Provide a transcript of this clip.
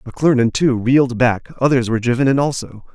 McClernand too reeled back. Others were driven in also.